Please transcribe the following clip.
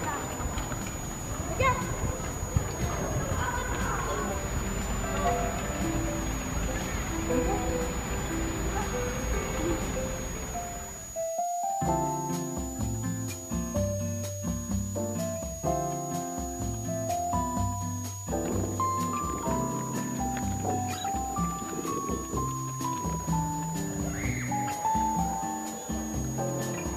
(no speech)